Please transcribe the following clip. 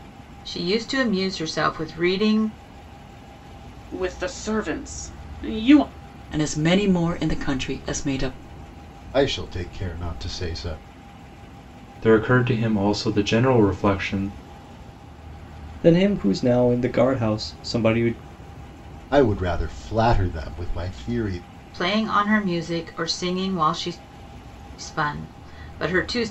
She used to amuse herself with reading with the servants. And as many more in the country as made up. I shall take care not to say so. There occurred to him also the general reflection, than him who's now in the guardhouse, somebody would... I would rather flatter them with my theory. Playing on her music or singing while she spun, but her two